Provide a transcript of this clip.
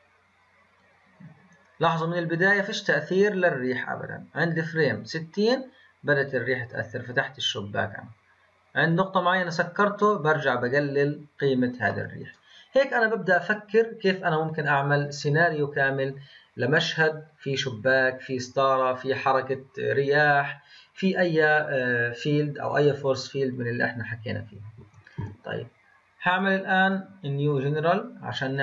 لاحظوا من البداية فيش تأثير للريح أبدا. عند فريم 60 بدأت الريح تأثر، فتحت الشباك أنا. عند نقطة معينة سكرته برجع بقلل قيمة هذا الريح. هيك أنا ببدأ أفكر كيف أنا ممكن أعمل سيناريو كامل لمشهد في شباك، في ستارة، في حركة رياح، في أي فيلد أو أي فورس فيلد من اللي إحنا حكينا فيه. طيب هعمل الآن نيو جنرال عشان